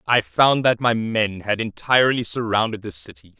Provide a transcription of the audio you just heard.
I found that my men had entirely surrounded the city.